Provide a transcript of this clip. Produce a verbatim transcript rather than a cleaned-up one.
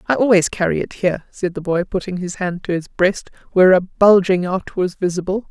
"I always carry it here," said the boy, putting his hand to his breast, where a bulging out was visible.